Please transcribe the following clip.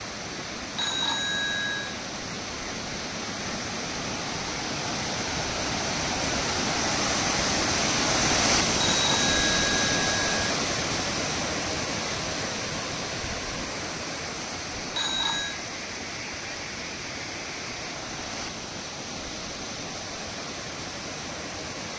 (no speech)